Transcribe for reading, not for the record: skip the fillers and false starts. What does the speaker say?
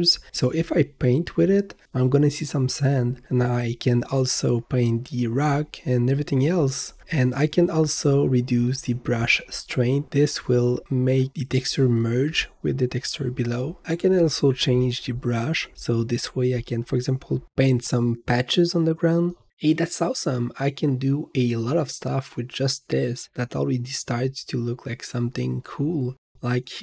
So if I paint with it, I'm gonna see some sand, and I can also paint the rock and everything else. And I can also reduce the brush strength. This will make the texture merge with the texture below. I can also change the brush, so this way I can, for example, paint some patches on the ground. Hey, that's awesome! I can do a lot of stuff with just this that already starts to look like something cool. Like